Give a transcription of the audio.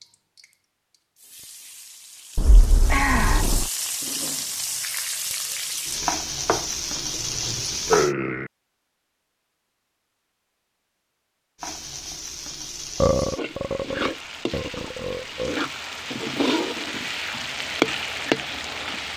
(no speech)